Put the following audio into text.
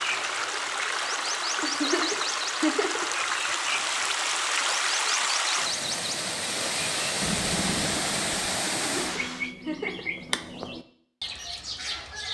(no speech)